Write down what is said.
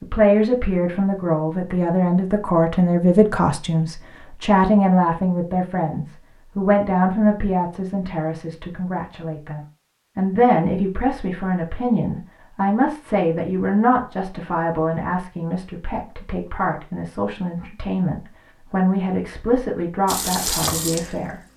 The players appeared from the grove at the other end of the court in their vivid costumes, chatting and laughing with their friends, who went down from the piazzas and terraces to congratulate them. And then, if you press me for an opinion, I must say that you were not justifiable in asking Mr. Peck to take part in a social entertainment when we had explicitly dropped that part of the affair.